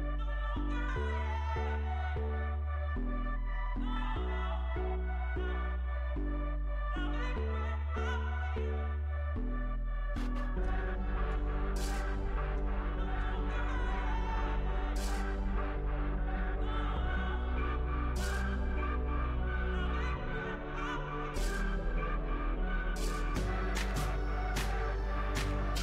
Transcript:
(no speech)